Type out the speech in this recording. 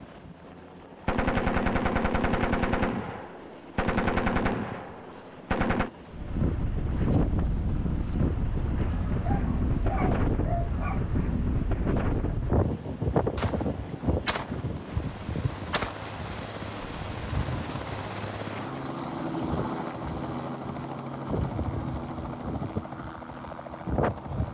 (no speech)